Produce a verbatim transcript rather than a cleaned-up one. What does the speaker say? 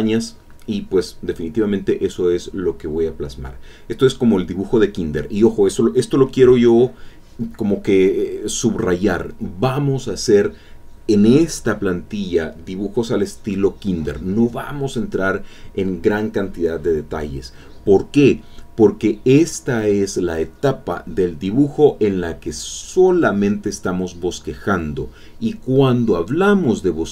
y pues definitivamente eso es lo que voy a plasmar. Esto es como el dibujo de kinder. Y ojo, eso, esto lo quiero yo como que subrayar. Vamos a hacer en esta plantilla dibujos al estilo kinder. No vamos a entrar en gran cantidad de detalles. ¿Por qué? Porque esta es la etapa del dibujo en la que solamente estamos bosquejando. Y cuando hablamos de bosquejo,